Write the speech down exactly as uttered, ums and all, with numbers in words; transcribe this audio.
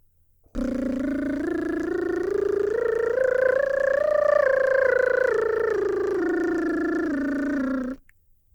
(no speech)